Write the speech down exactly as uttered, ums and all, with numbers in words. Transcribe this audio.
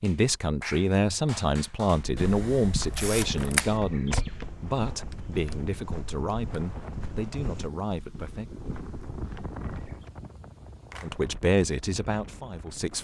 In this country they are sometimes planted in a warm situation in gardens, but, being difficult to ripen, they do not arrive at perfection, which bears it is about five or six